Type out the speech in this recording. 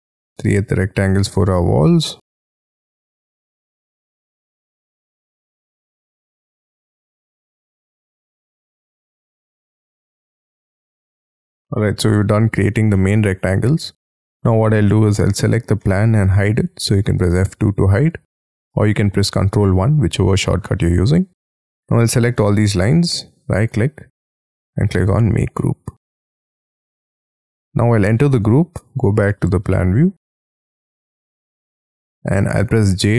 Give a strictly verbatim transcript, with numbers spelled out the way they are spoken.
create the rectangles for our walls. Alright, so we've done creating the main rectangles. Now what I'll do is I'll select the plan and hide it. So you can press F two to hide, or you can press control one, whichever shortcut you're using. Now I'll select all these lines, right click and click on make group. Now I'll enter the group, go back to the plan view, and I'll press J